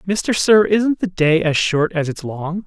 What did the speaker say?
Mr. Sir, isn't the day as short as it's long?